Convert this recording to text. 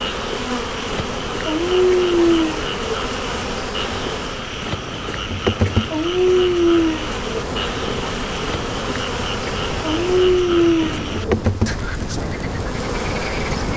(no speech)